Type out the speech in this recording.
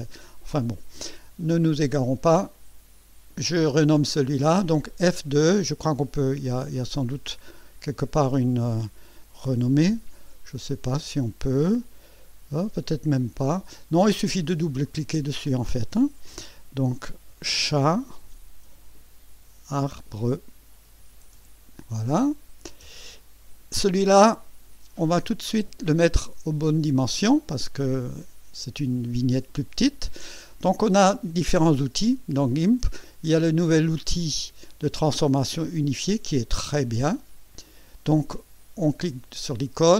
Enfin bon, ne nous égarons pas. Je renomme celui-là, donc F2, je crois qu'on peut, il y a sans doute quelque part une renommée, je ne sais pas si on peut, peut-être même pas, non, il suffit de double-cliquer dessus en fait, hein. Donc chat, arbre, voilà, celui-là, on va tout de suite le mettre aux bonnes dimensions, parce que c'est une vignette plus petite. Donc on a différents outils dans GIMP. Il y a le nouvel outil de transformation unifiée qui est très bien. Donc on clique sur l'icône.